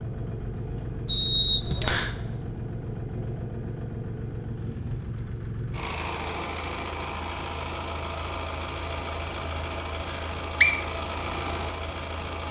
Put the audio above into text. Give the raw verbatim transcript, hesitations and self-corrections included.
(no speech)